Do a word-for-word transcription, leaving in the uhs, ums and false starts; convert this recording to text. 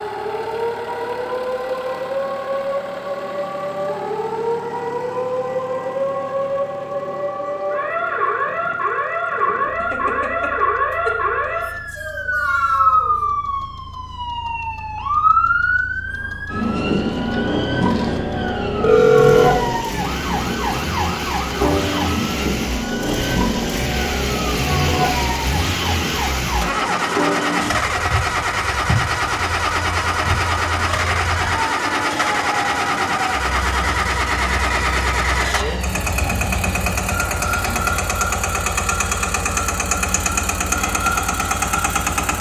(no speech)